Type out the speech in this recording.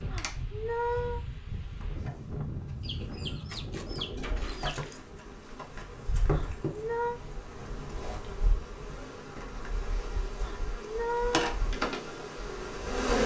No. No. No.